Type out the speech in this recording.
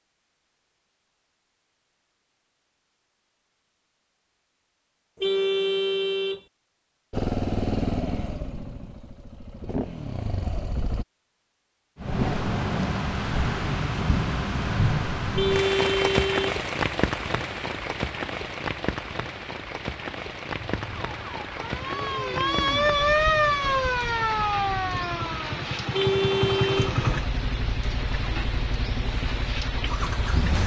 (no speech)